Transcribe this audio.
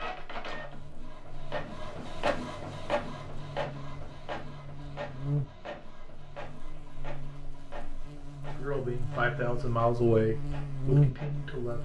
Girl being 5,000 miles away, looking pink to left.